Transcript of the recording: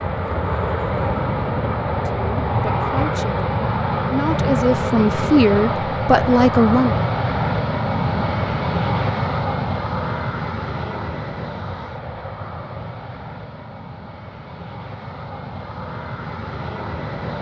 But crouching, not as if from fear, but like a runner.